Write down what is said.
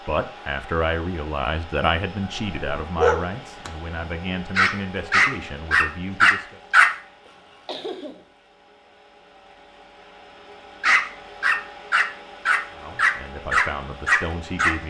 But after I realized that I had been cheated out of my rights, and when I began to make an investigation with a view to discover... And if I found that the stones he gave me